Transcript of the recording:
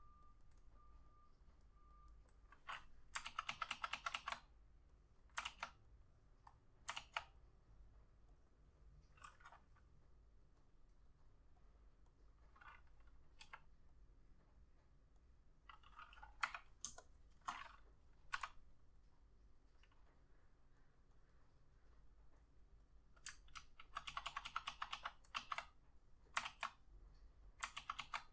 (no speech)